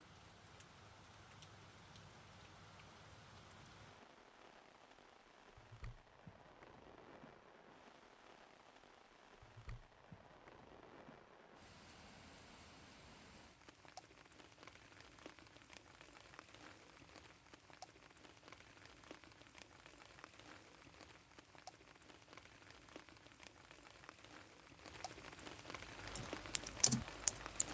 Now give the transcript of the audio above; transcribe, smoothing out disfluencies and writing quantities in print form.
(no speech)